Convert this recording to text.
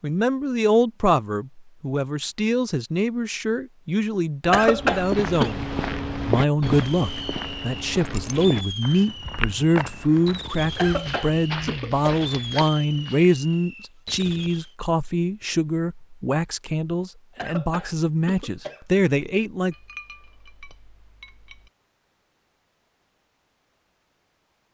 Remember the old proverb, whoever steals his neighbor's shirt usually dies without his own. My own good luck. That ship was loaded with meat, preserved food, crackers, breads, bottles of wine, raisins, cheese, coffee, sugar, wax candles, and boxes of matches. There, they ate like